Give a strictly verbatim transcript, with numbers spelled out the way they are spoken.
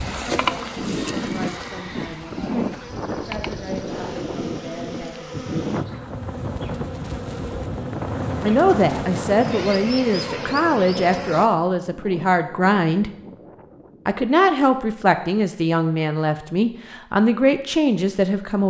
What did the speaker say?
It was some kind of like pressurized coming from very academic. I know that, I said, but what I mean is that college, after all, is a pretty hard grind. I could not help reflecting, as the young man left me, on the great changes that have come